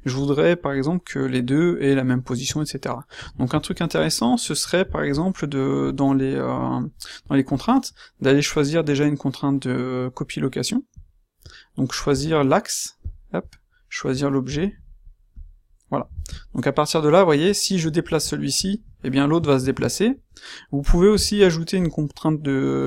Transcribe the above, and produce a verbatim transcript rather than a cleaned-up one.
je voudrais par exemple que les deux aient la même position, et cetera. Donc un truc intéressant, ce serait par exemple de dans les euh, dans les contraintes, d'aller choisir déjà une contrainte de copie location, donc choisir l'axe, hop, choisir l'objet, voilà. Donc à partir de là, vous voyez, si je déplace celui-ci, eh bien l'autre va se déplacer. Vous pouvez aussi ajouter une contrainte de